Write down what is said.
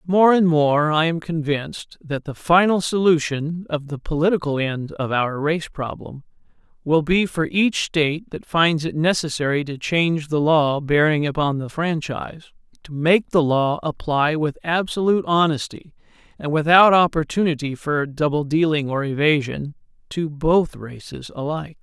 More and more, I am convinced that the final solution of the political end of our race problem will be for each state that finds it necessary to change the law bearing upon the franchise, to make the law apply with absolute honesty and without opportunity for double dealing or evasion to both races alike.